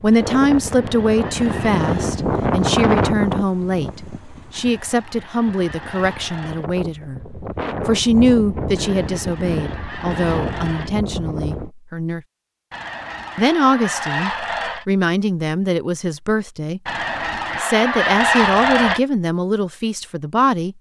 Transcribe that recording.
When the time slipped away too fast and she returned home late, she accepted humbly the correction that awaited her, for she knew that she had disobeyed, although unintentionally, her nurse. Then Augustine, reminding them that it was his birthday, said that as he had already given them a little feast for the body,